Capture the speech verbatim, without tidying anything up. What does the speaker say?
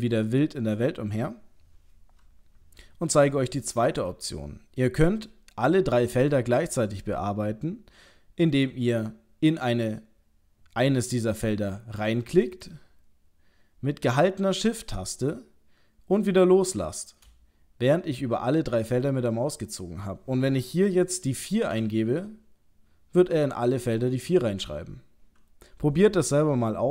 wieder wild in der Welt umher und zeige euch die zweite Option. Ihr könnt alle drei Felder gleichzeitig bearbeiten, indem ihr in eine, eines dieser Felder reinklickt, mit gehaltener Shift-Taste und wieder loslasst, während ich über alle drei Felder mit der Maus gezogen habe. Und wenn ich hier jetzt die vier eingebe, wird er in alle Felder die vier reinschreiben. Probiert das selber mal aus.